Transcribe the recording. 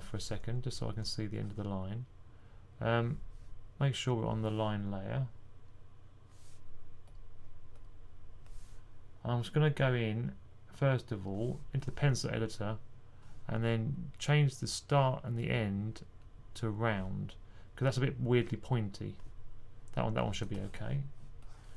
for a second just so I can see the end of the line. Make sure we're on the line layer. I'm just going to go in first of all into the pencil editor and then change the start and the end to round, because that's a bit weirdly pointy. That one should be okay.